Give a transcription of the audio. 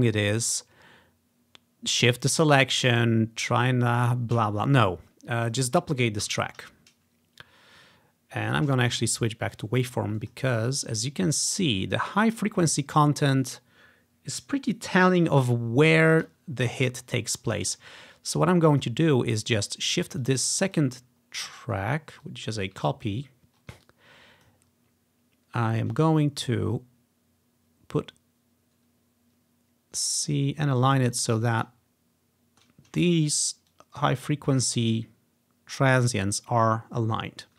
it is, shift the selection, try and blah blah. No, just duplicate this track. And I'm gonna actually switch back to waveform because, as you can see, the high frequency content is pretty telling of where the hit takes place. So what I'm going to do is just shift this second track, which is a copy. I am going to see and align it so that these high frequency transients are aligned.